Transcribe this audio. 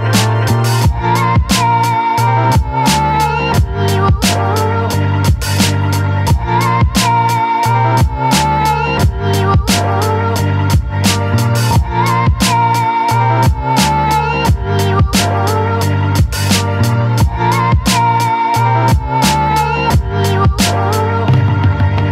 (no speech)